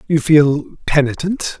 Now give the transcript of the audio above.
You feel penitent?